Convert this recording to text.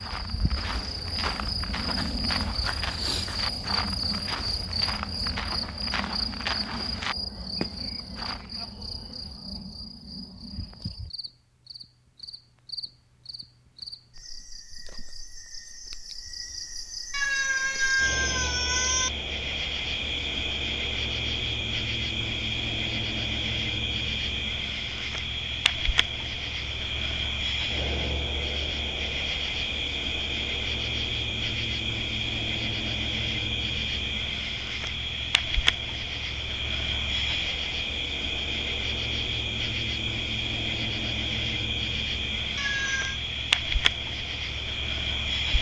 (no speech)